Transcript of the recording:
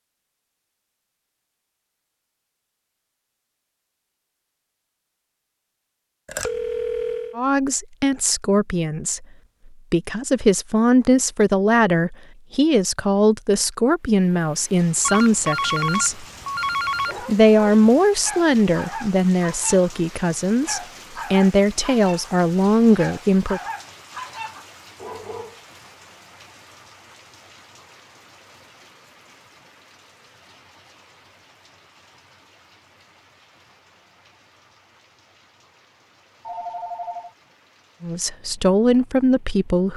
Dogs and scorpions. Because of his fondness for the latter, he is called the scorpion mouse in some sections. They are more slender than their silky cousins, and their tails are longer in proportion. Stolen from the people